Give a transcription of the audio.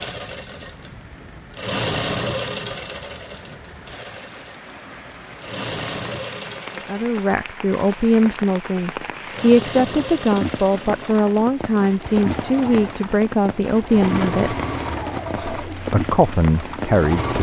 Utter wreck through opium smoking. He accepted the gospel, but for a long time seemed too weak to break off the opium habit. A coffin carried to